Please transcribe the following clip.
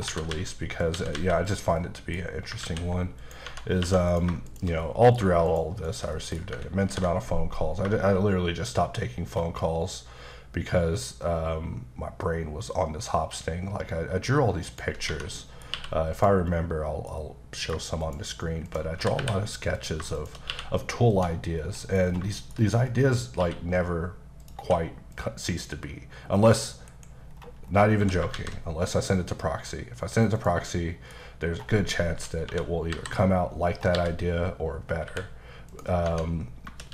this release because I just find it to be an interesting one. Is all throughout all of this, I received an immense amount of phone calls. I literally just stopped taking phone calls because my brain was on this Hops thing. Like I drew all these pictures. If I remember, I'll show some on the screen. But I draw a lot of sketches of tool ideas, and these ideas like never quite cease to be, unless, not even joking, unless I send it to Proxy. If I send it to Proxy, there's a good chance that it will either come out like that idea or better.